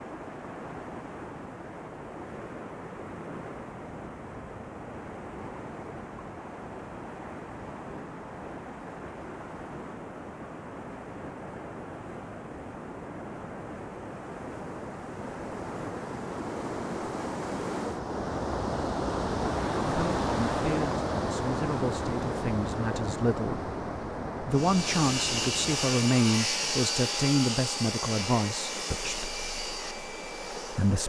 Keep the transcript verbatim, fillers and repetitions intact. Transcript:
State of things matters little. The one chance he could see for remaining was to obtain the best medical advice, and this